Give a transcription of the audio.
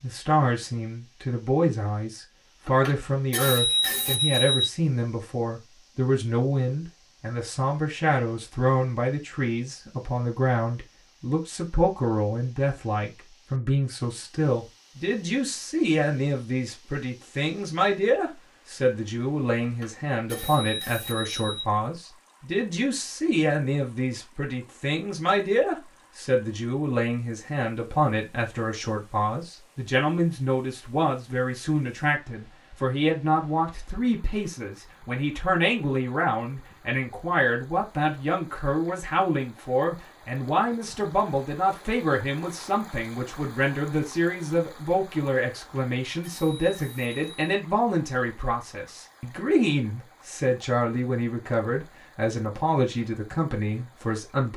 The stars seemed, to the boy's eyes, farther from the earth than he had ever seen them before. There was no wind, and the somber shadows thrown by the trees upon the ground looked sepulchral and deathlike from being so still. "Did you see any of these pretty things, my dear?" said the Jew, laying his hand upon it after a short pause. "Did you see any of these pretty things, my dear?" said the Jew, laying his hand upon it after a short pause. The gentleman's notice was very soon attracted, for he had not walked 3 paces when he turned angrily round and inquired what that young cur was howling for, and why Mr. Bumble did not favour him with something which would render the series of vocabular exclamations so designated an involuntary process. "Green," said Charlie when he recovered, as an apology to the company for his